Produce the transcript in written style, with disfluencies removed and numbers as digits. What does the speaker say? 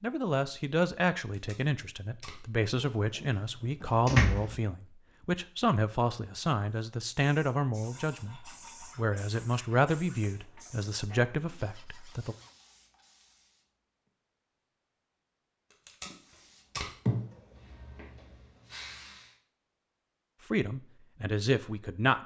Nevertheless, he does actually take an interest in it, the basis of which in us we call the moral feeling, which some have falsely assigned as the standard of our moral judgment, whereas it must rather be viewed as the subjective effect that the freedom, and as if we could not